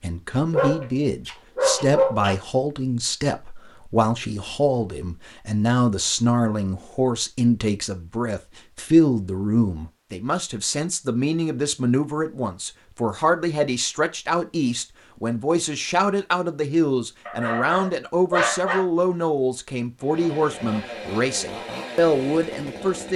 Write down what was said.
And come he did, step by halting step, while she hauled him, and now the snarling, hoarse intakes of breath filled the room. They must have sensed the meaning of this maneuver at once, for hardly had he stretched out east when voices shouted out of the hills, and around and over several low knolls came 40 horsemen racing. Bellwood, and the first thing